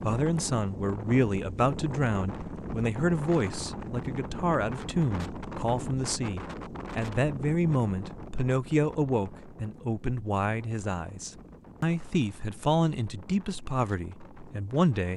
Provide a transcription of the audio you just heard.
Father and son were really about to drown when they heard a voice, like a guitar out of tune, call from the sea. At that very moment, Pinocchio awoke and opened wide his eyes. My thief had fallen into deepest poverty, and one day